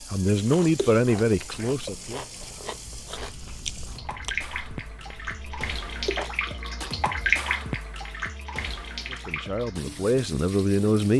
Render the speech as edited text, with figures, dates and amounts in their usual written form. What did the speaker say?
And there's no need for any very close approach. Child in the place, and everybody knows me.